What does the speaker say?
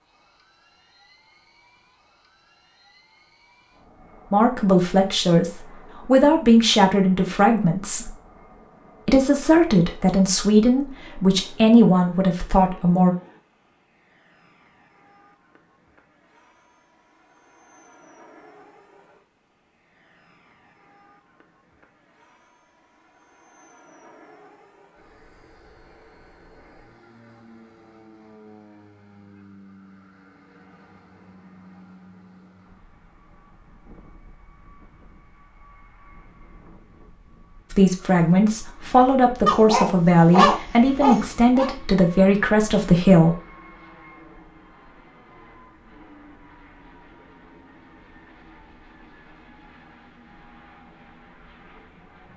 Remarkable flexures without being shattered into fragments. It is asserted that in Sweden, which anyone would have thought a more these fragments followed up the course of a valley and even extended to the very crest of the hill.